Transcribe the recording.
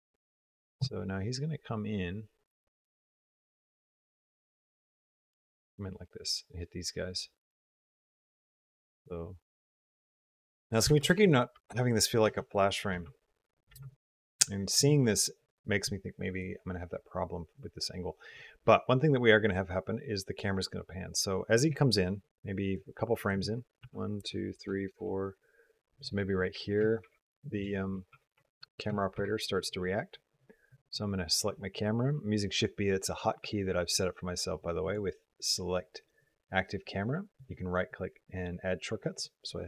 So now he's going to come in like this and hit these guys. So now it's going to be tricky not having this feel like a flash frame. And seeing this makes me think maybe I'm going to have that problem with this angle. But one thing that we are going to have happen is the camera's going to pan. So as he comes in, maybe a couple frames in, 1, 2, 3, 4. So maybe right here, the camera operator starts to react. So I'm going to select my camera. I'm using Shift B. It's a hotkey that I've set up for myself, by the way, with select active camera. You can right click and add shortcuts. So I